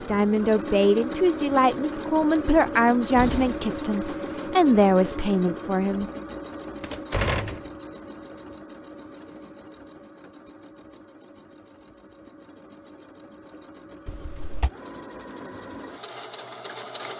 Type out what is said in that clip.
Diamond obeyed, and to his delight Miss Coleman put her arms round him and kissed him, and there was payment for him.